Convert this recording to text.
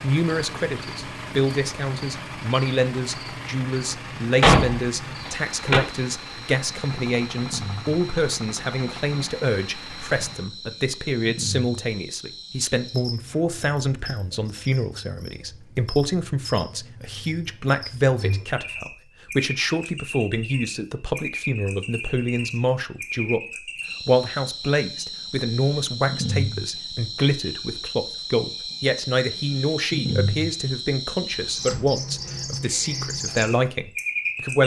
Numerous creditors, bill discounters, money lenders, jewellers, lace vendors, tax collectors, gas company agents, all persons having claims to urge, pressed them at this period simultaneously. He spent more than £4,000 on the funeral ceremonies, importing from France a huge black velvet catafalque, which had shortly before been used at the public funeral of Napoleon's Marshal Duroc, while the house blazed with enormous wax tapers and glittered with cloth of gold. Yet neither he nor she appears to have been conscious at once of the secret of their liking.